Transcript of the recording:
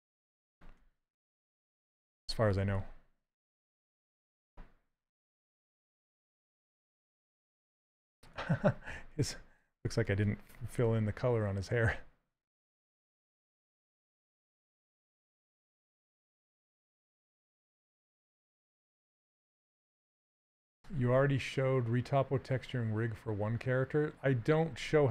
as far as I know. Looks like I didn't fill in the color on his hair. You already showed retopo texturing rig for one character. I don't show